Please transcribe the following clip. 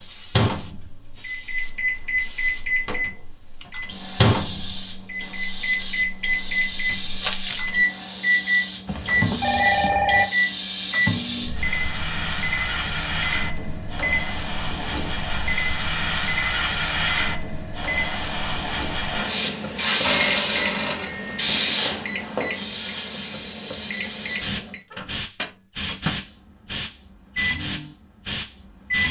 (no speech)